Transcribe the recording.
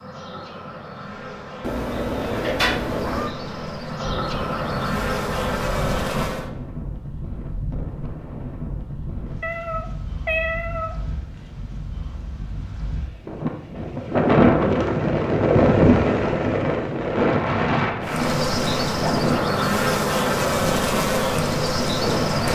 (no speech)